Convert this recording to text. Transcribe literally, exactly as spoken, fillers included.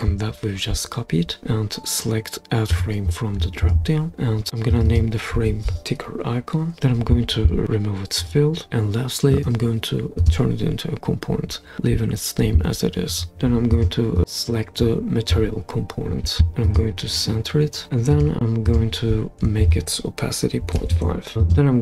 and that we've just copied, and select add frame from the drop down, and I'm gonna name the frame ticker icon. Then I'm going to remove its field, and lastly I'm going to turn it into a component, leaving its name as it is. Then I'm going to select the material component, and I'm going to center it, and then I'm going to make its opacity zero point five. Then I'm